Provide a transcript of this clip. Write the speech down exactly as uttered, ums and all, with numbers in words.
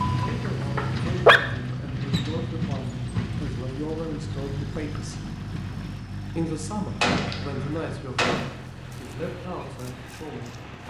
In the summer, when the nights were hot, he slept outside the shower.